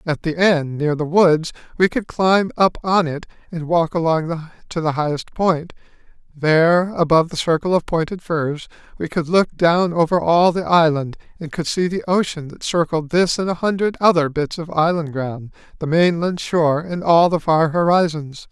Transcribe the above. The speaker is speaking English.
At the end, near the woods, we could climb up on it and walk along to the highest point. There, above the circle of pointed firs, we could look down over all the island and could see the ocean that circled this and 100 other bits of island ground, the mainland shore, and all the far horizons.